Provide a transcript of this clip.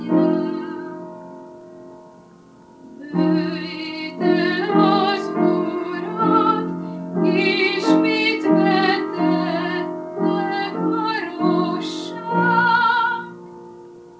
(no speech)